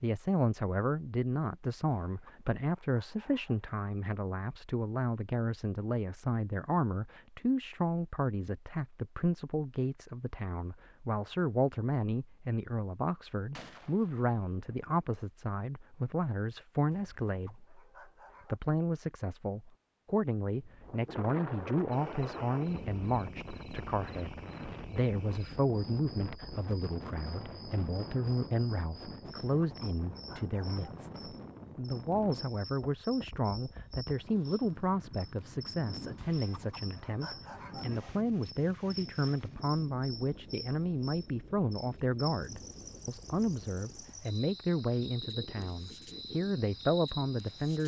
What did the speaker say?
The assailants, however, did not disarm, but after a sufficient time had elapsed to allow the garrison to lay aside their armour, 2 strong parties attacked the principal gates of the town, while Sir Walter Manny and the Earl of Oxford moved round to the opposite side with ladders for an escalade. The plan was successful. Accordingly, next morning he drew off his army and marched to Carhaix. There was a forward movement of the little crowd, and Walter and Ralph closed in to their midst. The walls, however, were so strong that there seemed little prospect of success attending such an attempt, and the plan was therefore determined upon by which the enemy might be thrown off their guard, unobserved, and make their way into the town. Here they fell upon the defenders